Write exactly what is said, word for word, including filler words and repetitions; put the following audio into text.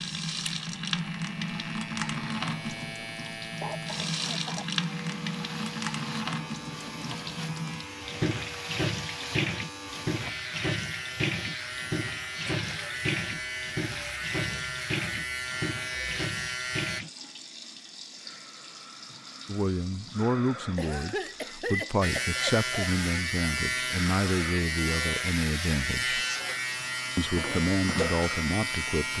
William nor Luxembourg would fight except at an advantage, and neither gave the other any advantage. These would command Godolphin not to quit